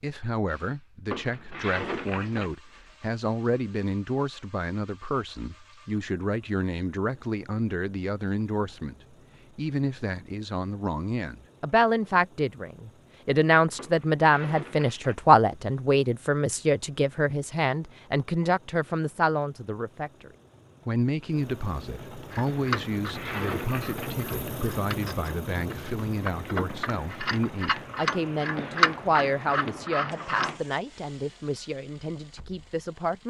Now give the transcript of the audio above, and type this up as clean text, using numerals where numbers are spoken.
If, however, the check, draft, or note has already been endorsed by another person, you should write your name directly under the other endorsement, even if that is on the wrong end. A bell, in fact, did ring. It announced that Madame had finished her toilette and waited for Monsieur to give her his hand and conduct her from the salon to the refectory. When making a deposit, always use the deposit ticket provided by the bank, filling it out yourself in ink. I came then to inquire how Monsieur had passed the night and if Monsieur intended to keep this apartment.